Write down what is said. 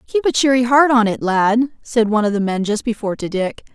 "Keep a cheery heart on it, lad," said one of the men just before to Dick.